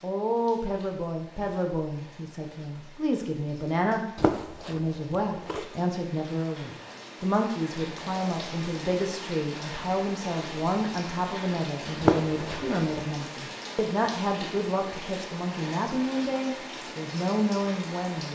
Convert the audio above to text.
"Oh, peddler boy," he said to him, "please give me a banana." "Tenez voir," answered never a word. The monkeys would climb up into the biggest tree and pile themselves one on top of another until they made a pyramid of monkeys. If he had not had the good luck to catch the monkey napping one day, there's no knowing when he